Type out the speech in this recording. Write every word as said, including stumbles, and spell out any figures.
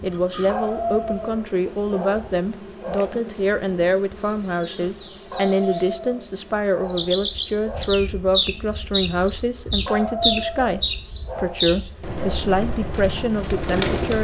It was level, open country all about them, dotted here and there with farmhouses, and in the distance the spire of a village church rose above the clustering houses and pointed to the sky. The temperature, the slight depression of the temperature